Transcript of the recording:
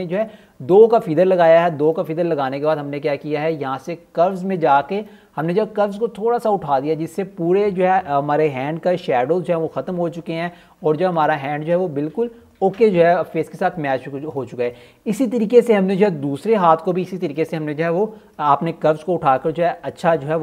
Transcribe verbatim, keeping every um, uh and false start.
जो है दो का फिगर लगाया है। दो का फिगर लगाने के बाद हमने क्या किया है, यहाँ से कर्व्स में जाके हमने जो कर्व्स को थोड़ा सा उठा दिया, जिससे पूरे जो है हमारे हैंड का शेडोज जो है वो ख़त्म हो चुके हैं और जो हमारा हैंड जो है वो बिल्कुल ओके जो है फेस के साथ मैच हो चुका है। इसी तरीके से हमने जो है दूसरे हाथ को भी इसी तरीके से हमने जो है वो आपने कर्व्स को उठाकर जो है अच्छा जो है